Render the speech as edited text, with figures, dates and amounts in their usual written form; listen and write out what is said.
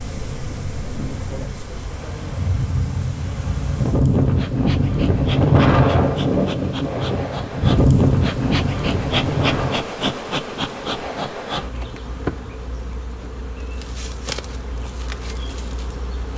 (no speech)